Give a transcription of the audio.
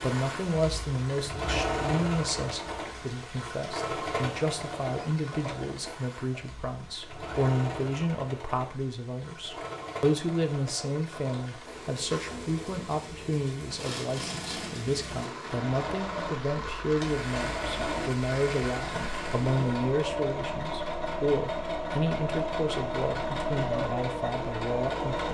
but nothing less than the most extreme necessity that he confessed can justify individuals in a breach of promise or an invasion of the properties of others. Those who live in the same family have such frequent opportunities of license of this kind that nothing can prevent purity of manners or marriage allowed among the nearest relations, or any intercourse of blood between them ratified by law and